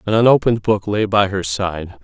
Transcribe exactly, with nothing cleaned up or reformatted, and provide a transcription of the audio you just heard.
An unopened book lay by her side.